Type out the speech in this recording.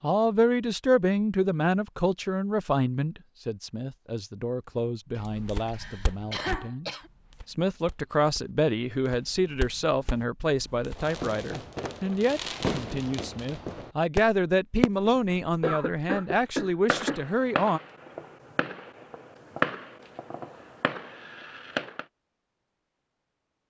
"How very disturbing to the man of culture and refinement," said Smith, as the door closed behind the last of the malcontents. Smith looked across at Betty, who had seated herself in her place by the typewriter. "And yet," continued Smith, "I gather that P. Maloney, on the other hand, actually wishes to hurry on."